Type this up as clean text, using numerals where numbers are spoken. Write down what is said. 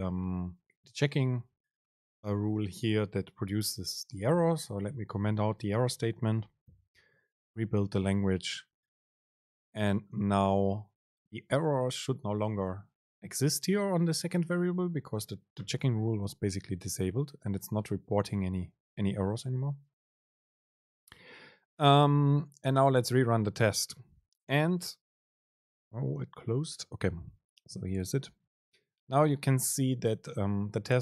checking rule here that produces the error. So let me comment out the error statement, rebuild the language, and now the error should no longer exist here on the second variable because the checking rule was basically disabled and it's not reporting any errors anymore. And now let's rerun the test. And oh, it closed. Okay, so here's it. Now you can see that the test